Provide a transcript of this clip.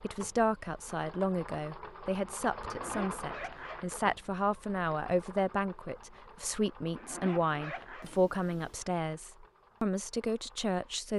It was dark outside long ago. They had supped at sunset and sat for half an hour over their banquet of sweetmeats and wine before coming upstairs. Promised to go to church so